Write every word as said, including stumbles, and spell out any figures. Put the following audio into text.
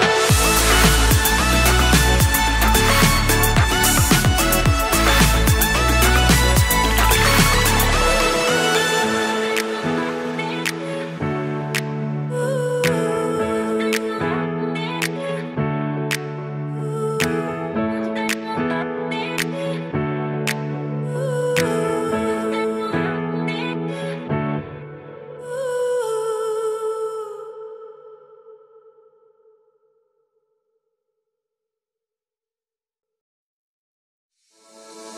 (no speech)